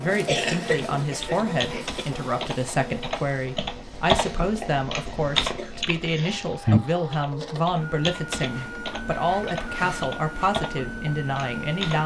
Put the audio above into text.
very distinctly on his forehead, interrupted a second query. I suppose them, of course, to be the initials of Wilhelm von Berlifitzing, but all at the castle are positive in denying any knowledge